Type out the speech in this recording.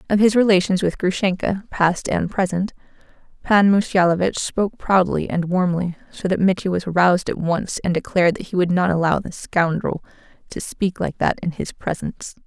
of his relations with Grushenka, past and present, Pan Musyalevich spoke proudly and warmly, so that Mitya was roused at once and declared that he would not allow the scoundrel to speak like that in his presence.